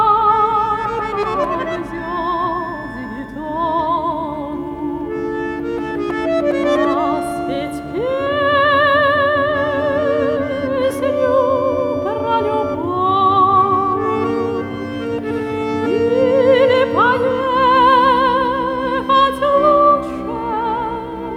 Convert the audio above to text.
(no speech)